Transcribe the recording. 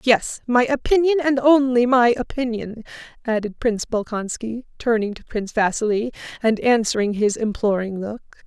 Yes, my opinion and only my opinion, added Prince Bolkonsky, turning to Prince Vasily and answering his imploring look.